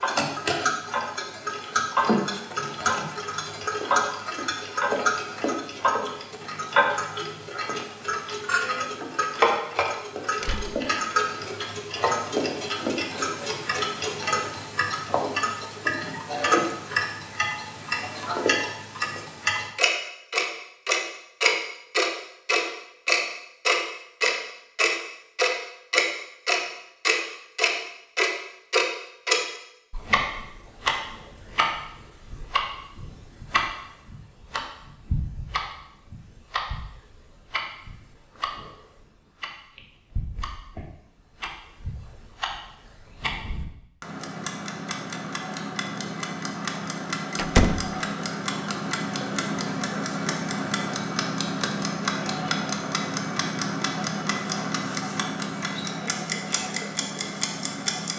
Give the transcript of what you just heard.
(no speech)